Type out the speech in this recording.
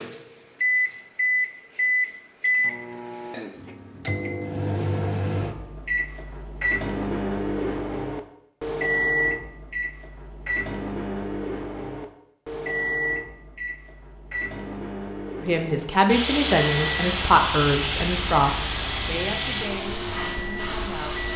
We have his cabbage and his onions and his pot herbs and his broth. Day after day.